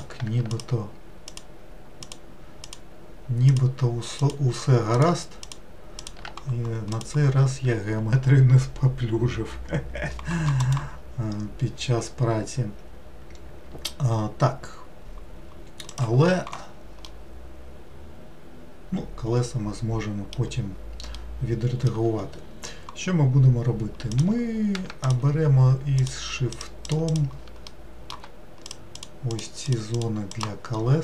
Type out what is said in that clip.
Нібито усе гаразд. І на цей раз я геометрію не споплюжив під час праці. Так. Але колеса ми зможемо потім відредагувати. Що ми будемо робити? Ми оберемо із шифтом ось ці зони для колес.